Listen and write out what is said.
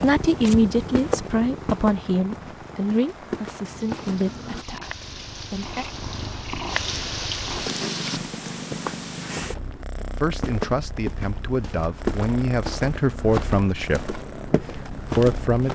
Natty immediately sprang upon him and Ring assisted in the attack. First entrust the attempt to a dove when ye have sent her forth from the ship. For if from it